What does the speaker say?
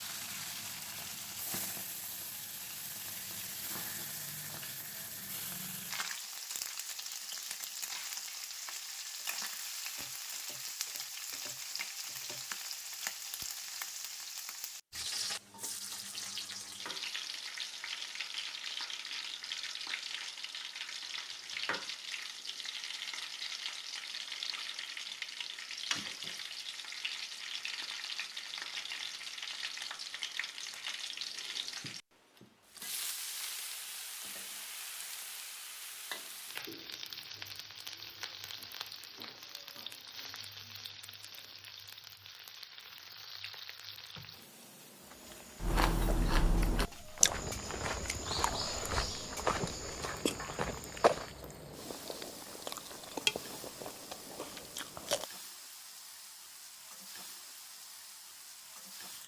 (no speech)